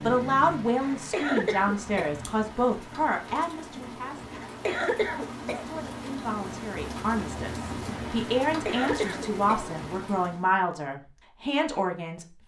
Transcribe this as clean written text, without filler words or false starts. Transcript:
but a loud wailing scream downstairs caused both her and Mr. McCaskey to report an involuntary armistice. The errant answers to Lawson were growing milder. Hand organs,